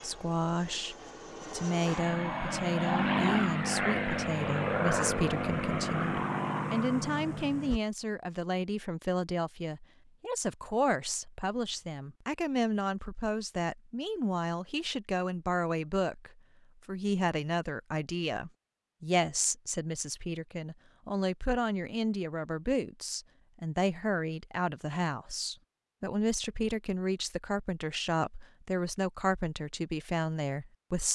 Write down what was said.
Squash, tomato, potato, and sweet potato, Mrs. Peterkin continued. And in time came the answer of the lady from Philadelphia. Yes, of course. Publish them. Agamemnon proposed that, meanwhile, he should go and borrow a book, for he had another idea. Yes, said Mrs. Peterkin, only put on your India rubber boots. And they hurried out of the house. But when Mr. Peterkin reached the carpenter's shop, there was no carpenter to be found there. With